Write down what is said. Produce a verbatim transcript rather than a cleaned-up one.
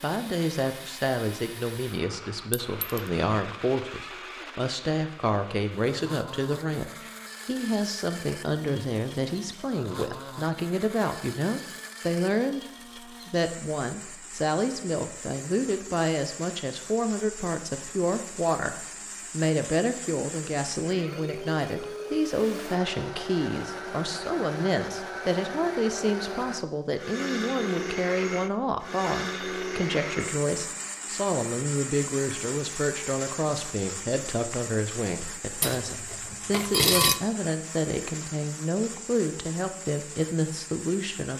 Five days after Sally's ignominious dismissal from the armed forces, a staff car came racing up to the ranch. He has something under there that he's playing with, knocking it about, you know? They learned that one, Sally's milk, diluted by as much as four hundred parts of pure water, made a better fuel than gasoline when ignited. These old-fashioned keys are so immense that it hardly seems possible that anyone would carry one off on, conjectured Joyce. Solomon, the big rooster, was perched on a crossbeam, head tucked under his wing. At present, since it was evident that it contained no clue to help them in the solution of